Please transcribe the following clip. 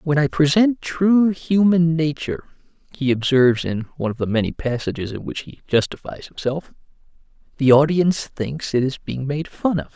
When I present true human nature, he observes in one of the many passages in which he justifies himself, the audience thinks it is being made fun of.